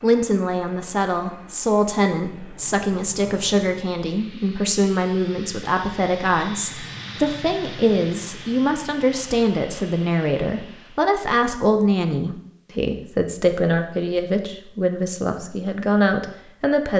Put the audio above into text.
Linton lay on the settle, sole tenant, sucking a stick of sugar candy and pursuing my movements with apathetic eyes. "The thing is, you must understand it," said the narrator. "Let us ask old Nanny." "He," said Stepan Arkadyevitch, when Veslovsky had gone out, and the peasant